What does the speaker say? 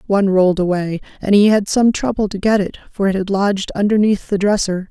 One rolled away, and he had some trouble to get it, for it had lodged underneath the dresser.